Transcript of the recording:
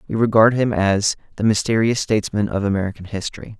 We regard him as the mysterious statesman of American history.